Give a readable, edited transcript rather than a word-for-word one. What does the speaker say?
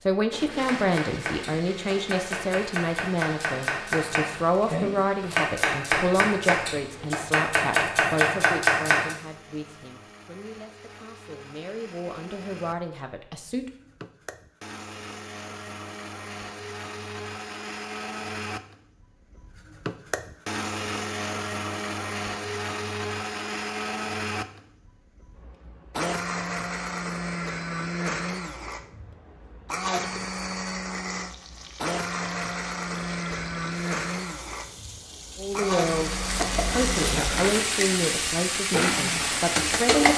So when she found Brandon, the only change necessary to make a man of her was to throw off the riding habit and pull on the jackboots and slouch hat, both of which Brandon had with him. When we left the castle, Mary wore under her riding habit a suit all the world, hoping that Owen soon knew the place of meeting, but the thread